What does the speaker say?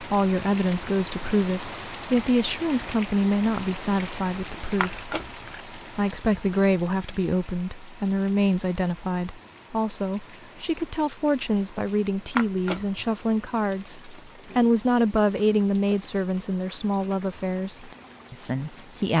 all your evidence goes to prove it, yet the assurance company may not be satisfied with the proof. I expect the grave will have to be opened, and the remains identified. Also, she could tell fortunes by reading tea leaves and shuffling cards, and was not above aiding the maidservants in their small love affairs. Listen, he